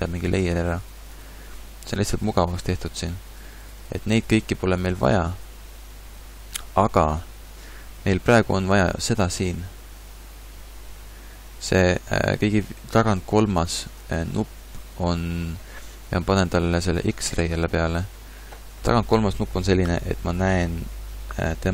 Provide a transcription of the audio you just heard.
mingi layer ära. See on lihtsalt mugavaks tehtud siin. Et neid kõiki pole meil vaja. Aga meil praegu on vaja seda siin. See kõigi tagant 3. nupp on, ja ma panen talle selle X-ray jälle peale. Tagant 3. nupp on selline, et ma näen tema